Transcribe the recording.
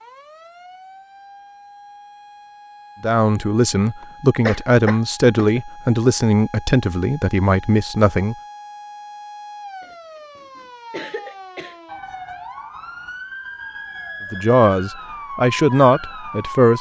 Down to listen, looking at Adam steadily and listening attentively that he might miss nothing. The jaws. I should not, at first,